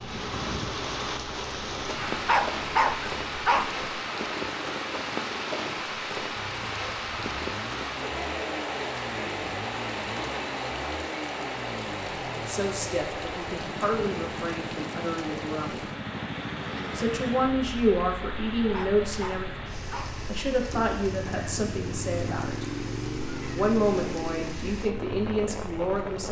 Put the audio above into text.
So stiff that he could hardly refrain from uttering a groan. "Such a one as you are for eating and noticing everything. I should have thought you'd have had something to say about it. One moment, boy, do you think the Indians can lower themselves